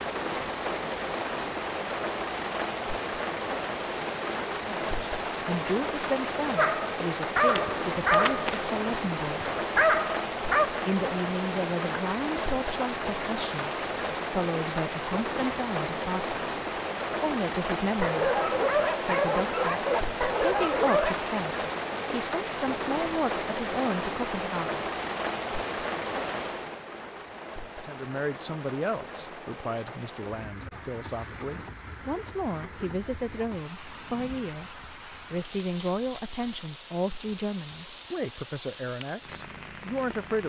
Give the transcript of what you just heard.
and do it themselves with the sticks to the place of the letting board. In the evening there was a grand torchlight procession, followed by a constant round of partners. "Honor to his memory," said the doctor, taking off his hat. He sent some small works of his own to Copenhagen. "Tender married somebody else," replied Mr. Land philosophically. Once more he visited Rome for a year, receiving royal attentions all through Germany. "Wait, Professor Aronnax. You aren't afraid of